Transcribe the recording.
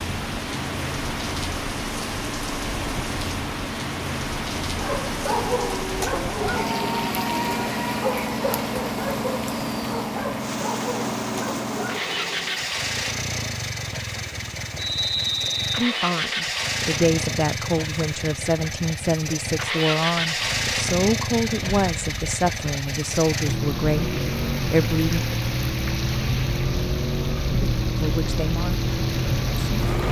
The days of that cold winter of 1776 wore on. So cold it was that the suffering of the soldiers were great. Their bleeding, for which they marched,